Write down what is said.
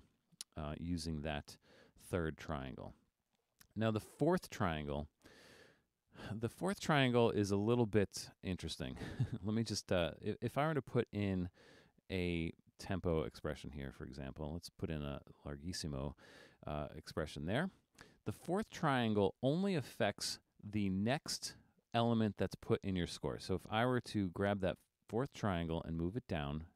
using that third triangle. Now the fourth triangle is a little bit interesting. Let me just, if I were to put in a tempo expression here, for example, let's put in a larghissimo expression there. The fourth triangle only affects the next element that's put in your score. So if I were to grab that fourth triangle and move it down